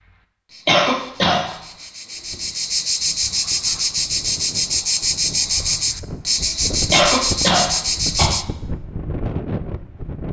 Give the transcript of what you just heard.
(no speech)